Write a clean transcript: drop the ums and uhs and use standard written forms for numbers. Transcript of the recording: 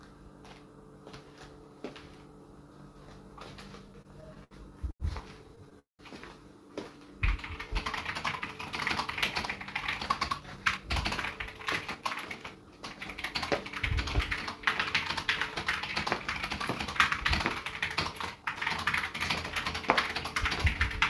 (no speech)